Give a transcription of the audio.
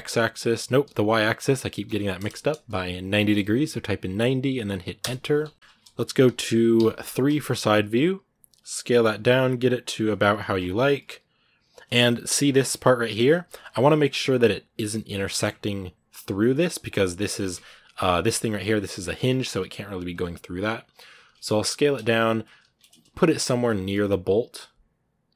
x-axis, nope, the y-axis, I keep getting that mixed up, by 90 degrees, so type in 90 and then hit enter. Let's go to 3 for side view, scale that down, get it to about how you like, and see this part right here? I want to make sure that it isn't intersecting through this, because this is this thing right here, this is a hinge, so it can't really be going through that. So I'll scale it down, put it somewhere near the bolt,